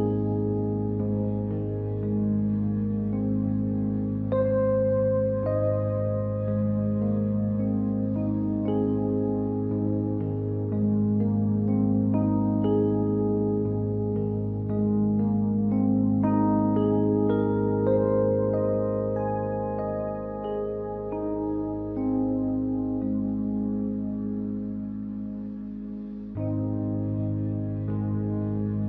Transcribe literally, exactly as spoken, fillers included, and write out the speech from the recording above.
(no speech)